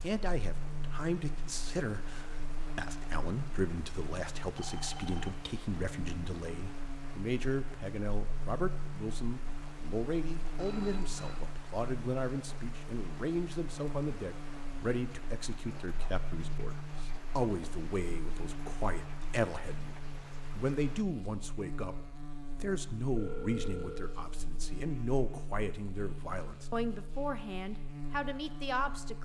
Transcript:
And I have time to consider, asked Alan, driven to the last helpless expedient of taking refuge in delay. Major Paganel, Robert Wilson, Mulrady, Alderman himself, applauded Glenarvan's speech and ranged themselves on the deck, ready to execute their captain's orders. Always the way with those quiet addlehead. When they do once wake up, there's no reasoning with their obstinacy and no quieting their violence. Knowing beforehand how to meet the obstacle.